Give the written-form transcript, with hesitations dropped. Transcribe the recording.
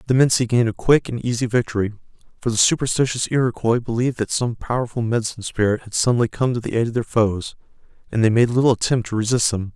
The Mincy gained a quick and easy victory, for the superstitious Iroquois believed that some powerful medicine spirit had suddenly come to the aid of their foes, and they made little attempt to resist them.